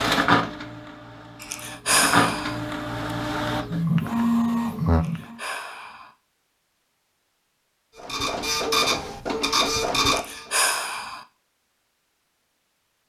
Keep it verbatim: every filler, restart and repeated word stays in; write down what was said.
(no speech)